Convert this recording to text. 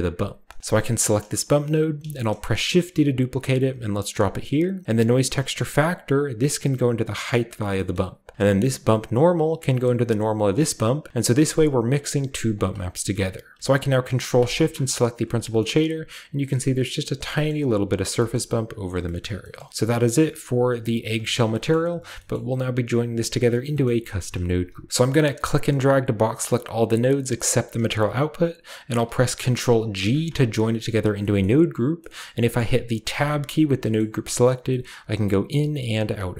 the bump. So I can select this bump node and I'll press Shift D to duplicate it, and let's drop it here. And the noise texture factor, this can go into the height value of the bump. And then this bump normal can go into the normal of this bump. And so this way we're mixing two bump maps together. So I can now Control Shift and select the principled shader, and you can see there's just a tiny little bit of surface bump over the material. So that is it for the eggshell material, but we'll now be joining this together into a custom node group. So I'm going to click and drag to box select all the nodes except the material output, and I'll press Control G to join it together into a node group. And if I hit the Tab key with the node group selected, I can go in and out